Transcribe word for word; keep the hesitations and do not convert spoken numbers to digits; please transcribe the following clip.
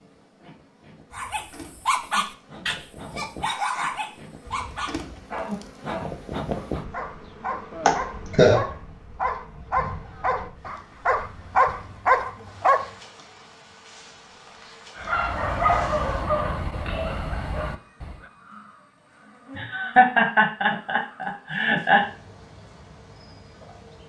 (no speech)